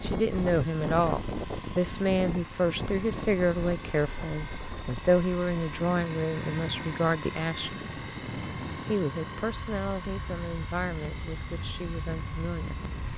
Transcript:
She didn't know him at all. This man who first threw his cigarette away carefully, as though he were in the drawing room and must regard the ashes. He was a personality from an environment with which she was unfamiliar.